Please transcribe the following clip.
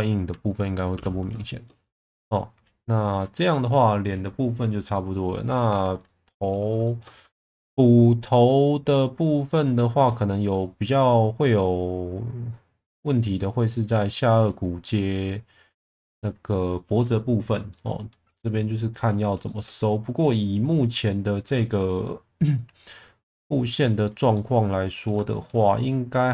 影的部分应该会更不明显哦。那这样的话，脸的部分就差不多了。那补头的部分的话，可能有比较会有问题的，会是在下颚骨接那个脖子的部分哦。这边就是看要怎么收。不过以目前的这个布线的状况来说的话，应该